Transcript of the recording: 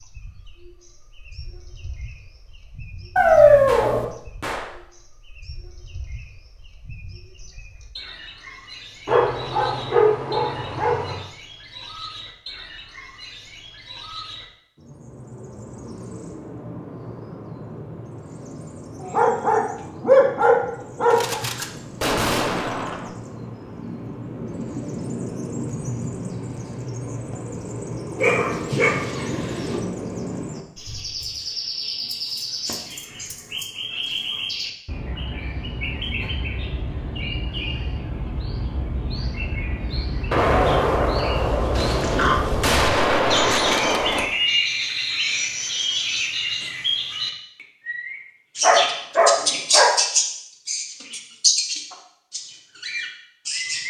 (no speech)